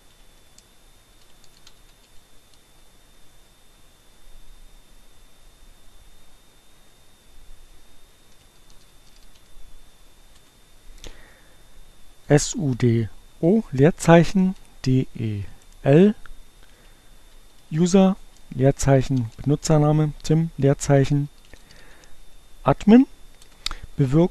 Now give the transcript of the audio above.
sudo Leerzeichen del User Leerzeichen Benutzername Tim Leerzeichen Admin bewirkt